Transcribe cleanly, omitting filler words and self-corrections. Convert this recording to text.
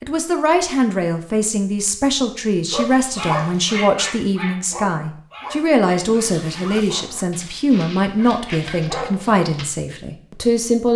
It was the right handrail facing these special trees she rested on when she watched the evening sky. She realised also that her ladyship's sense of humour might not be a thing to confide in safely. Too simple